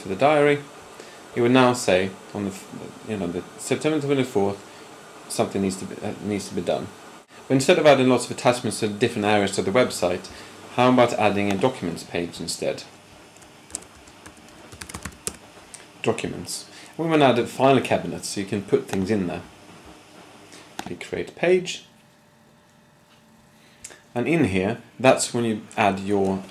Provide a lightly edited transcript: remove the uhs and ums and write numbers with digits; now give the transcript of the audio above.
to the diary, you would now say on the September 24th, something needs to be done. But instead of adding lots of attachments to different areas of the website, how about adding a documents page instead? Documents. We want to add a file cabinet so you can put things in there. We create page, and in here, that's when you add your